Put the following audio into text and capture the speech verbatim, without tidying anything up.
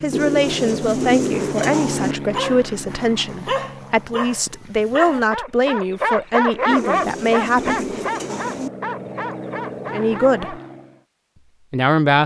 His relations will thank you for any such gratuitous attention. At least, they will not blame you for any evil that may happen. Any good. And now we're in bath.